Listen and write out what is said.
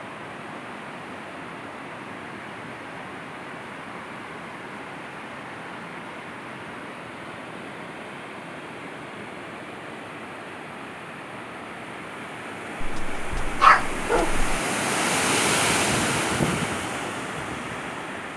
(no speech)